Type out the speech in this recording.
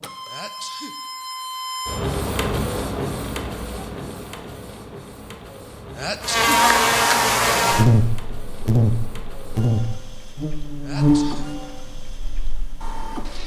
(no speech)